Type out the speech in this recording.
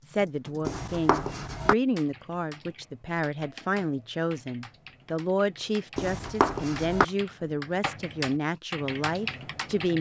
said the Dwarf King, reading the card which the parrot had finally chosen. "The Lord Chief Justice condemns you for the rest of your natural life to be